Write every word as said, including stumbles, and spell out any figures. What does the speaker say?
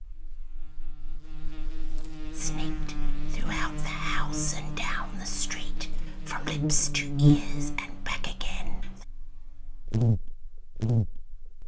Snaked throughout the house and down the street, from lips to ears and back again.